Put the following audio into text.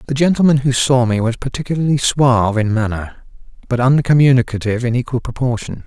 The gentleman who saw me was particularly suave in manner, but uncommunicative in equal proportion.